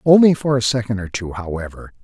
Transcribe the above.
Only for a second or two, however,